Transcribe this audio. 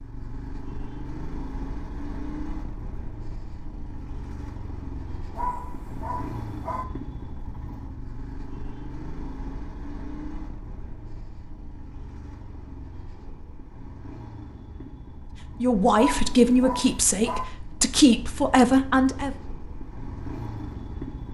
Your wife had given you a keepsake to keep forever and ever.